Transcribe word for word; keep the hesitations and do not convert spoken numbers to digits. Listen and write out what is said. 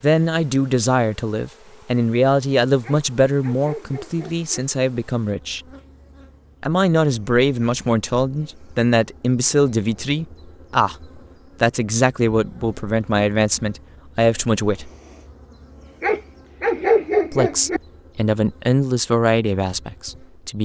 then I do desire to live. And in reality, I live much better, more completely since I have become rich. Am I not as brave and much more intelligent than that imbecile de Vitry? Ah, that's exactly what will prevent my advancement. I have too much wit. Plex, and of an endless variety of aspects.